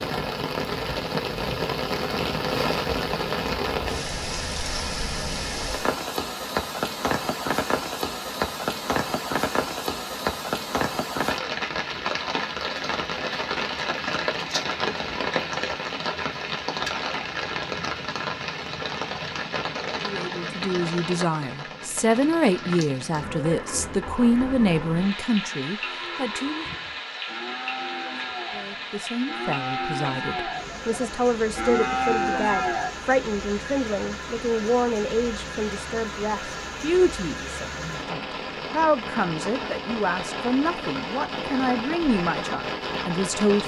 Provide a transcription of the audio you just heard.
Do as you desire. 7 or 8 years after this, the queen of a neighboring country had 2. The same fairy presided. Mrs. Tulliver stood at the foot of the bed, frightened and trembling, looking worn and aged from disturbed rest. Beauty, said the maiden, how comes it that you ask for nothing? What can I bring you, my child? And was told